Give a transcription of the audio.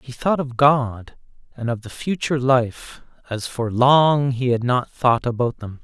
He thought of God and of the future life, as for long he had not thought about them.